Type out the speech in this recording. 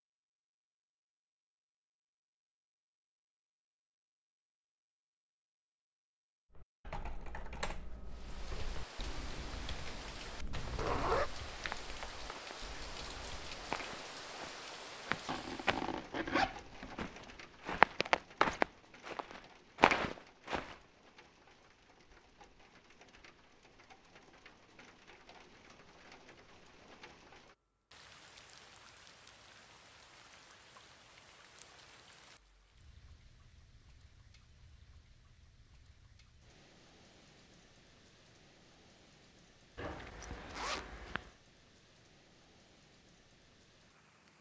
(no speech)